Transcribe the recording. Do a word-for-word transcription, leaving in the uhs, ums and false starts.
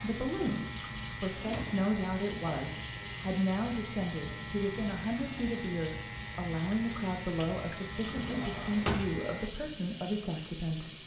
The balloon, for such no doubt it was, had now descended to within a hundred feet of the earth, allowing the crowd below a sufficiently distinct view of the person of its occupant.